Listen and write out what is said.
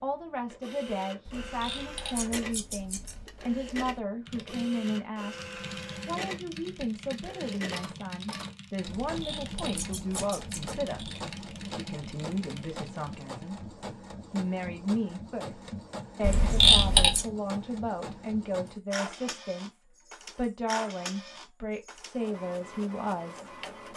All the rest of the day he sat in a corner weeping, and his mother, who came in and asked, "Why are you weeping so bitterly, my son?" "There's one little point you'll do well to consider," she continued in bitter sarcasm. "You married me first." Begged the father to launch a boat and go to their assistance, but Darling, brave sailor as he was,